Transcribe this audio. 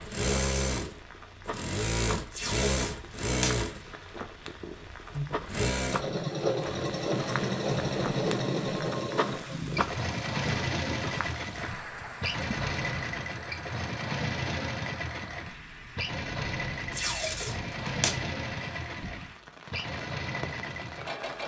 (no speech)